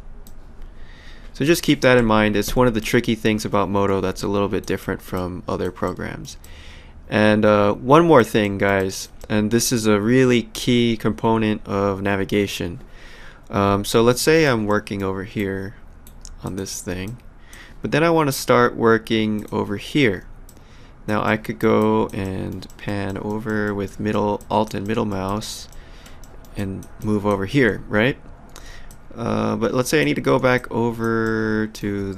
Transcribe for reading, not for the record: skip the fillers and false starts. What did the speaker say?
So just keep that in mind. It's one of the tricky things about Modo that's a little bit different from other programs. And one more thing, guys, and this is a really key component of navigation. So let's say I'm working over here on this thing, but then I want to start working over here. Now I could go and pan over with Alt and middle mouse and move over here, right? But let's say I need to go back over to